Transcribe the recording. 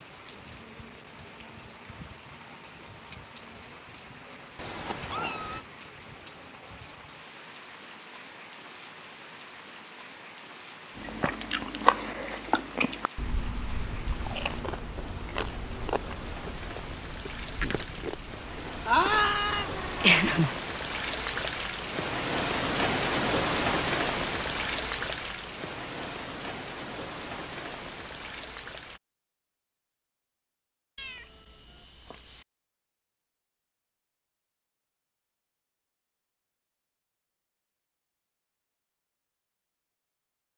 (no speech)